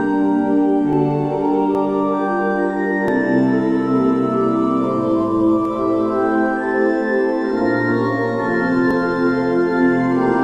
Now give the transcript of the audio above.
(no speech)